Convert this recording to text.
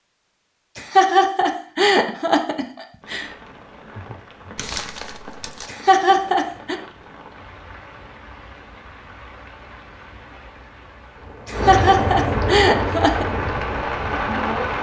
(no speech)